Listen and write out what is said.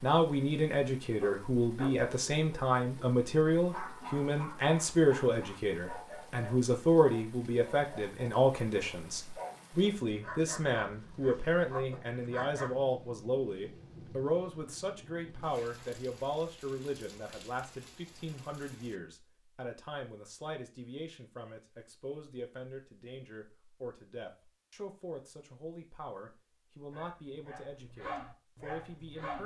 Now we need an educator who will be at the same time a material, human, and spiritual educator, and whose authority will be effective in all conditions. Briefly, this man, who apparently and in the eyes of all was lowly, arose with such great power that he abolished a religion that had lasted 1,500 years, at a time when the slightest deviation from it exposed the offender to danger or to death. To show forth such a holy power, he will not be able to educate, for if he be imperfect,